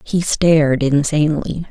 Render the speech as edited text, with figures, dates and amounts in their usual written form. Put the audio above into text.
He stared insanely.